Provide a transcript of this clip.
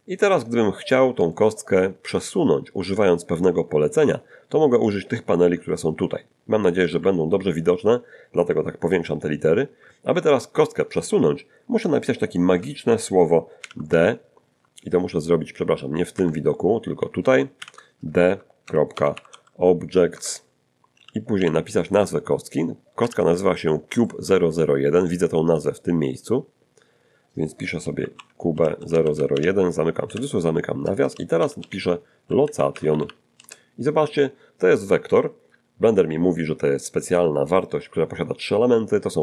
I teraz gdybym chciał tą kostkę przesunąć używając pewnego polecenia, to mogę użyć tych paneli, które są tutaj. Mam nadzieję, że będą dobrze widoczne, dlatego tak powiększam te litery. Aby teraz kostkę przesunąć, muszę napisać takie magiczne słowo D i to muszę zrobić, przepraszam, nie w tym widoku, tylko tutaj d.objects i później napisać nazwę kostki. Kostka nazywa się Cube 001, widzę tą nazwę w tym miejscu. Więc piszę sobie Cube 001, zamykam cudzysłów, zamykam nawias i teraz piszę Location. I zobaczcie, to jest wektor. Blender mi mówi, że to jest specjalna wartość, która posiada 3 elementy. To są